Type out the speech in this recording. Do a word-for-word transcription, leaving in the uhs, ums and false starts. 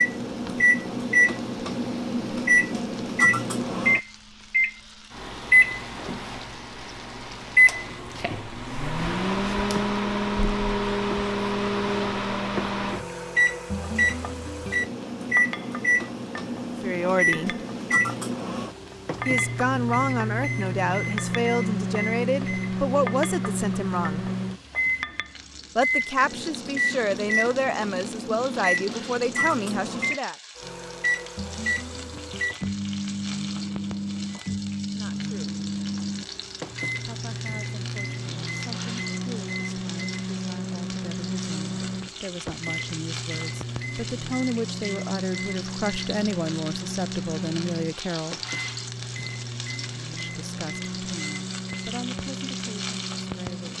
He has gone wrong on Earth, no doubt, has failed and degenerated, but what was it that sent him wrong? Let the captious be sure they know their Emmas as well as I do before they tell me how she should act. Not true. Papa has, unfortunately, something to do with this time being not altogether his own. There was not much in these words, but the tone in which they were uttered would have crushed anyone more susceptible than Amelia Carroll. Which discussed pain, but on the present occasion, Mary was